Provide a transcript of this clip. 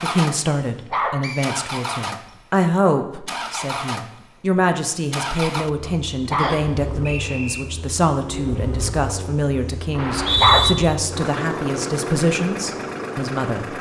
The king started and advanced towards him. "I hope," said he, "your majesty has paid no attention to the vain declamations which the solitude and disgust familiar to kings suggest to the happiest dispositions?" His mother